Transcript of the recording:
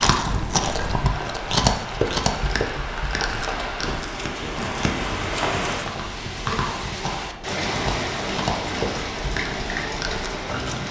(no speech)